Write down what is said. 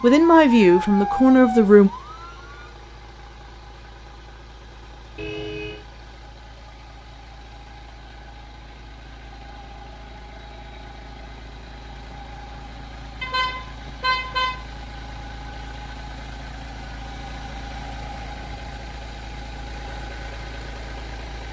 Within my view, from the corner of the room,